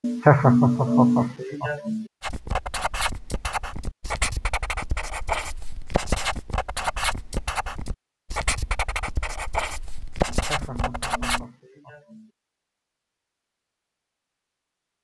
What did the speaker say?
(no speech)